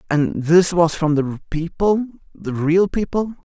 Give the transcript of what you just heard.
And this was from the people, the real people.